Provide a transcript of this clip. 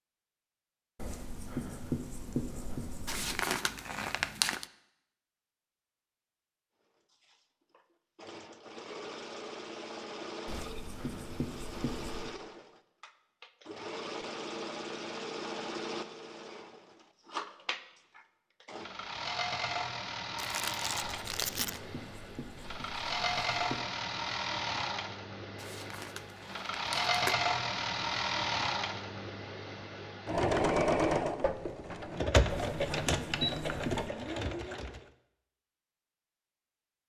(no speech)